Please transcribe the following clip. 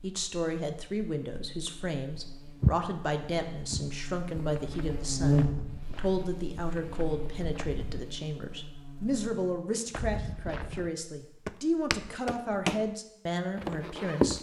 Each story had 3 windows whose frames, rotted by dampness and shrunken by the heat of the sun, told that the outer cold penetrated to the chambers. "Miserable aristocrat," he cried furiously. "Do you want to cut off our heads?" Manner or appearance